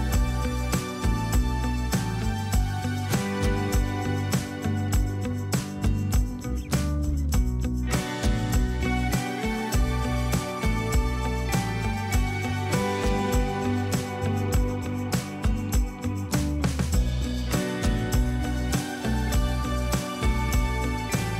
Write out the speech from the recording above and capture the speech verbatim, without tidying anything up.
(no speech)